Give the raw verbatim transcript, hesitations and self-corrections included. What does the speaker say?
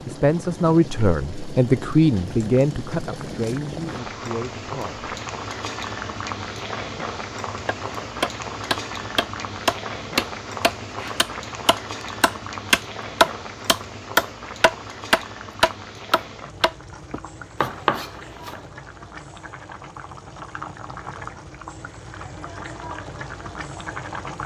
The Spencers now return, and the Queen began to cut up strangely and create a pot.